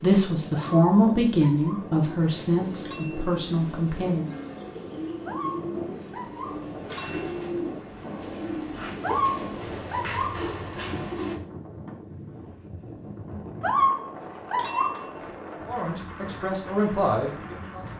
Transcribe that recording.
This was the formal beginning of her sense of personal companion. Warrant expressed or implied